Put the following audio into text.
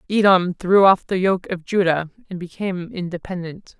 Edom threw off the yoke of Judah and became independent.